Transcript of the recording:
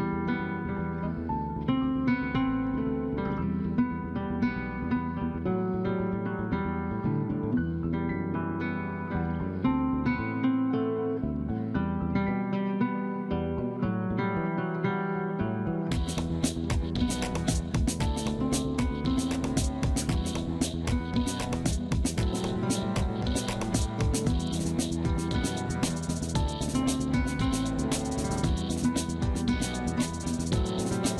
(no speech)